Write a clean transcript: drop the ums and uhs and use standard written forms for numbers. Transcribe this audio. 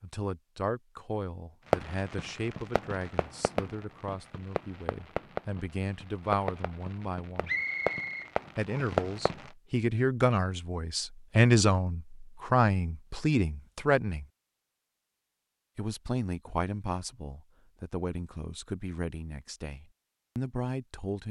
until a dark coil that had the shape of a dragon slithered across the Milky Way and began to devour them one by one. At intervals, he could hear Gunnar's voice and his own, crying, pleading, threatening. It was plainly quite impossible that the wedding clothes could be ready next day, and the bride told him